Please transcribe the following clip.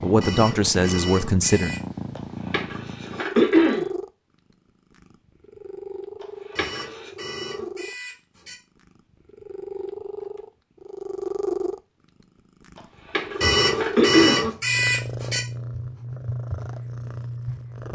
What the doctor says is worth considering.